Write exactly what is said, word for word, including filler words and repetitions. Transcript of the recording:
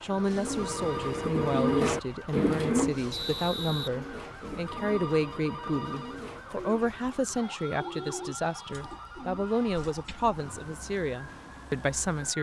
Shalmaneser's soldiers meanwhile listed and burned cities without number, and carried away great booty. For over half a century after this disaster, Babylonia was a province of Assyria, by some Assyrian